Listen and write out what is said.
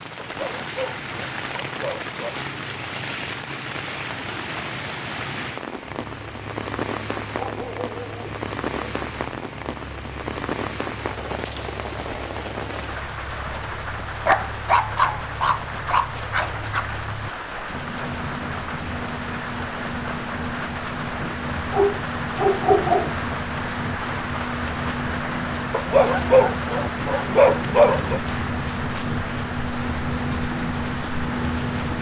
(no speech)